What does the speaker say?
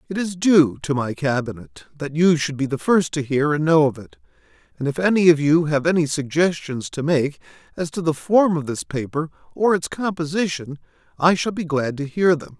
It is due to my cabinet that you should be the first to hear and know of it, and if any of you have any suggestions to make as to the form of this paper or its composition, I shall be glad to hear them.